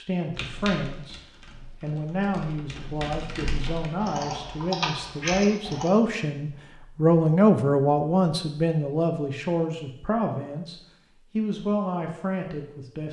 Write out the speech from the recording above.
stand to friends, and when now he was obliged with his own eyes to witness the waves of ocean rolling over what once had been the lovely shores of Provence, he was well nigh frantic with